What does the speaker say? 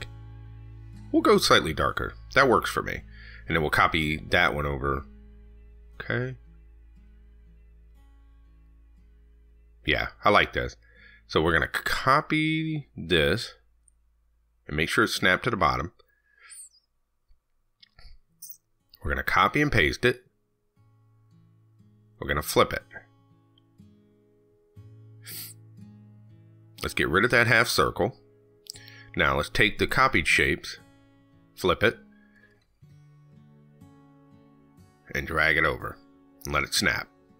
like. We'll go slightly darker. That works for me. And then we'll copy that one over. Okay. Yeah, I like this. So we're going to copy this and make sure it's snapped to the bottom. We're going to copy and paste it. We're going to flip it. Let's get rid of that half circle. Now let's take the copied shapes, flip it, and drag it over and let it snap.